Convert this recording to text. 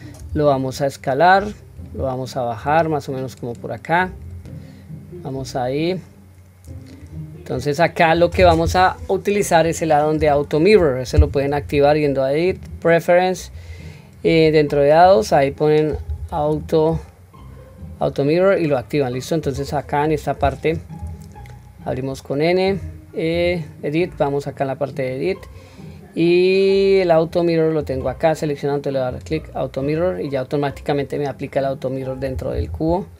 Lo vamos a escalar, lo vamos a bajar más o menos como por acá. Vamos ahí. Entonces acá lo que vamos a utilizar es el add-on de Auto Mirror. Ese lo pueden activar yendo a Edit, Preference, dentro de Add-ons, ahí ponen Auto Mirror y lo activan. Listo, entonces acá en esta parte abrimos con N, Edit, vamos acá en la parte de Edit y el Auto Mirror lo tengo acá seleccionado, le voy a dar clic Auto Mirror y ya automáticamente me aplica el Auto Mirror dentro del cubo.